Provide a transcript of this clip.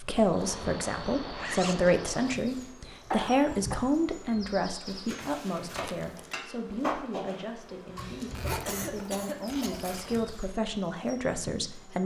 Kells, for example, 7th or 8th century, the hair is combed and dressed with the utmost care, so beautifully adjusted indeed that it has been done only by skilled professional hairdressers and